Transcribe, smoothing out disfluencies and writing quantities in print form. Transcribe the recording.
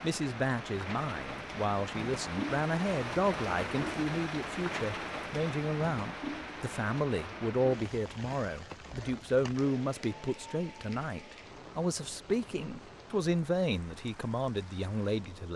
Mrs. Batch's mind, while she listened, ran ahead, dog-like, into the immediate future, ranging around. The family would all be here tomorrow. The Duke's own room must be put straight tonight. Hours of speaking. 'Twas in vain that he commanded the young lady to